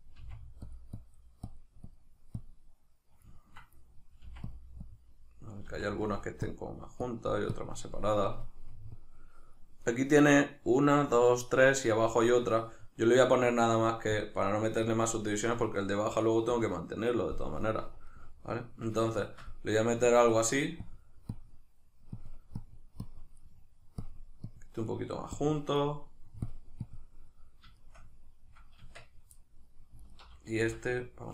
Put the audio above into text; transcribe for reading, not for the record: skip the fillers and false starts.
Que hay algunas que estén como más juntas y otras más separadas. Aquí tiene 1, 2, 3 y abajo hay otra. Yo le voy a poner nada más que para no meterle más subdivisiones porque el de baja luego tengo que mantenerlo de todas maneras, ¿vale? Entonces le voy a meter algo así. Que esté un poquito más junto. Y este, vamos